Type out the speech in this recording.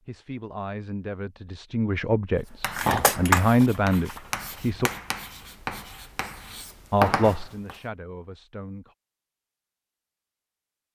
His feeble eyes endeavored to distinguish objects, and behind the bandit he saw, half lost in the shadow of a stone column.